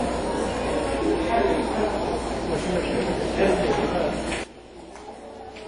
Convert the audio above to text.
(no speech)